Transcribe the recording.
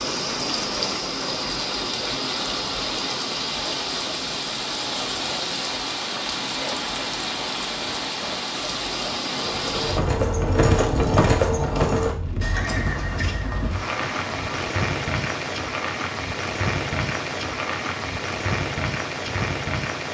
(no speech)